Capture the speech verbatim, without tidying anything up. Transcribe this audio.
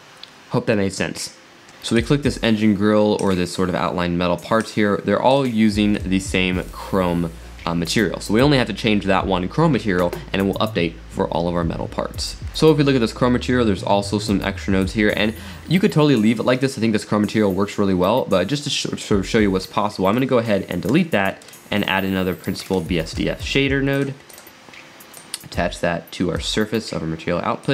Hope that made sense. So we click this engine grille or this sort of outlined metal parts here. They're all using the same chrome uh, material. So we only have to change that one chrome material and it will update for all of our metal parts. So if we look at this chrome material, there's also some extra nodes here, and you could totally leave it like this. I think this chrome material works really well, but just to sh sort of show you what's possible, I'm gonna go ahead and delete that and add another Principled B S D F shader node. Attach that to our surface of our material output.